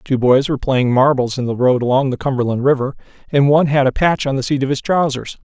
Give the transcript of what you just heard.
2 boys were playing marbles in the road along the Cumberland River, and one had a patch on the seat of his trousers.